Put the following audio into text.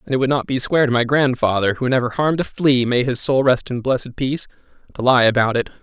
and it would not be square to my grandfather, who never harmed a flea, may his soul rest in blessed peace, to lie about it.